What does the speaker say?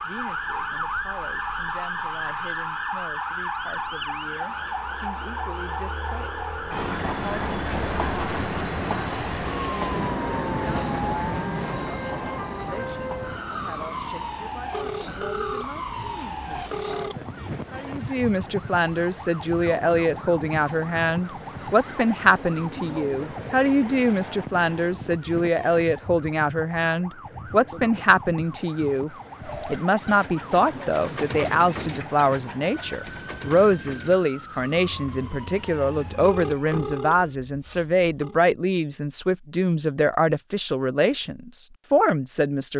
Venuses and Apollos, condemned to lie hid in snow 3 parts of the year, seemed equally displaced. Hardly such without inspiring obvious sensation. I had all Shakespeare by heart until I was in my teens, Mr. Salvin." "How do you do, Mr. Flanders?" said Julia Eliot, holding out her hand. "What's been happening to you?" "How do you do, Mr. Flanders?" said Julia Eliot, holding out her hand. "What's been happening to you?" It must not be thought, though, that they ousted the flowers of nature. Roses, lilies, carnations in particular looked over the rims of vases and surveyed the bright leaves and swift dooms of their artificial relations. "Formed," said Mr.